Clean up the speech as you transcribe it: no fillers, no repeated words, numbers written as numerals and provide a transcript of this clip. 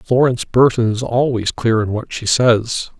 Florence Burton is always clear in what she says.